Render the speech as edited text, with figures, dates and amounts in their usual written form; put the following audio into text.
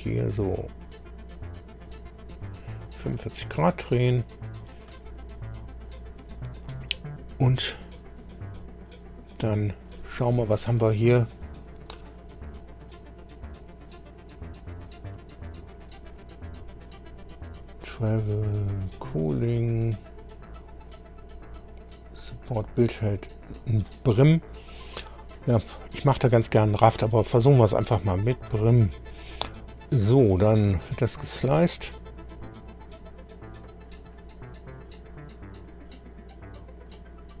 hier so 45 Grad drehen und dann schauen wir, was haben wir hier. Travel, Cooling, Support Bildschirm, ein Brim. Ja, ich mache da ganz gerne einen Raft, aber versuchen wir es einfach mal mit Brim. So, dann wird das gesliced.